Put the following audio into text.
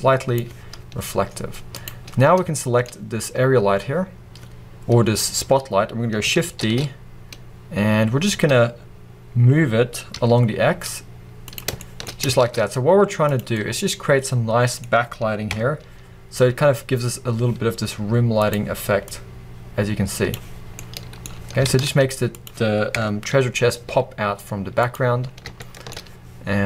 slightly reflective. Now we can select this area light here, or this spotlight, and we're gonna go Shift D, and we're just gonna move it along the X, just like that. So what we're trying to do is just create some nice backlighting here. So it kind of gives us a little bit of this room lighting effect, as you can see. Okay, so it just makes the treasure chest pop out from the background.